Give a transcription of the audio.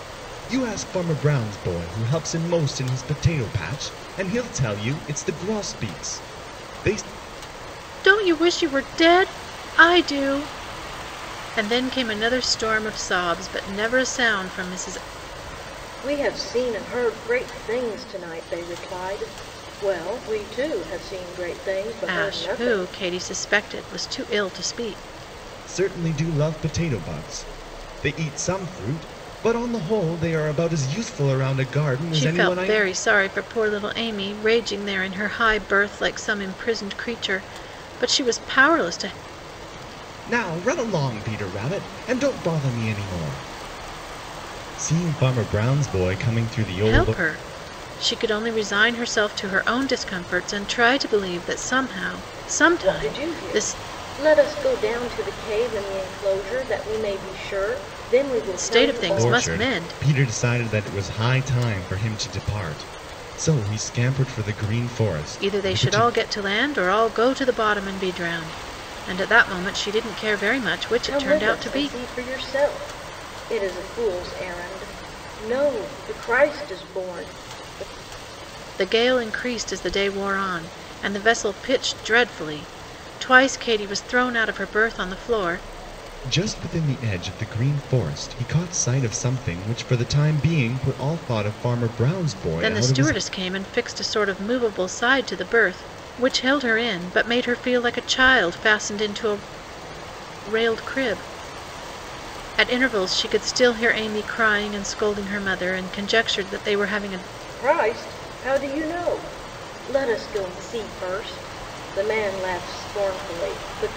You ask Farmer Brown's boy who helps him most in his potato patch, and he'll tell you it's the grosbeaks. Don't you wish you were dead? I do. And then came another storm of sobs, but never a sound from Mrs. We have seen and heard great things tonight, they replied. Well, we too have seen great things, but Ash, heard nothing. Who, Katy suspected, was too ill to speak. Certainly do love potato bugs. They eat some fruit, but on the whole they are about as useful around a garden as anyone I... She felt very sorry for poor little Amy, raging there in her high berth like some imprisoned creature, but she was powerless to... Now, run along, Peter Rabbit, and don't bother me anymore. Seeing Farmer Brown's boy coming through the old... Help her. She could only resign herself to her own discomforts and try to believe that somehow, sometime, what did you hear? This... Let us go down to the cave in the enclosure that we may be sure. Then we will... State of things must mend. Peter decided that it was high time for him to depart. So he scampered for the green forest. Either they should all get to land or all go to the bottom and be drowned. And at that moment she didn't care very much which it turned out to be. See for yourself. It is a fool's errand. No, the Christ is born. The gale increased as the day wore on, and the vessel pitched dreadfully. Twice Katy was thrown out of her berth on the floor. Just within the edge of the green forest, he caught sight of something which for the time being put all thought of Farmer Brown's boy out of his... Then the stewardess came and fixed a sort of movable side to the berth, which held her in, but made her feel like a child fastened into a railed crib. At intervals she could still hear Amy crying and scolding her mother, and conjectured that they were having a... Christ? How do you know? Let us go and see first. The man laughed scornfully, but